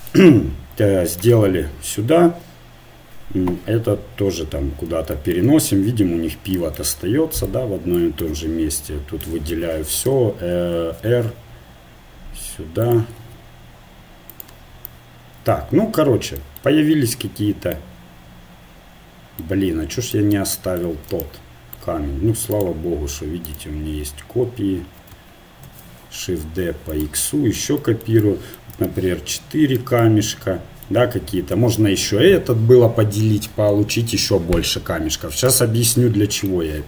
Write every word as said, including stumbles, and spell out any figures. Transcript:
сделали сюда. Это тоже там куда-то переносим. Видим, у них пивот остается, да, в одном и том же месте. Тут выделяю все. R сюда. Так, ну, короче, появились какие-то... Блин, а чё ж я не оставил тот камень? Ну, слава богу, что, видите, у меня есть копии. Shift-D по X, еще копирую. Например, четыре камешка. Да, какие-то. Можно еще этот было поделить, получить еще больше камешков. Сейчас объясню, для чего я это